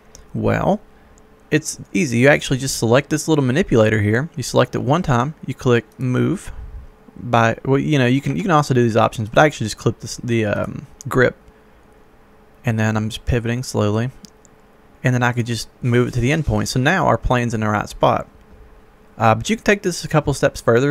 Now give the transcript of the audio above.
Well, it's easy. You actually just select this little manipulator here. You select it one time. You click move. Well, you know, you can also do these options, but I actually just clip the grip, and then I'm just pivoting slowly, and then I could just move it to the end point. So now our plane's in the right spot. But you can take this a couple steps further.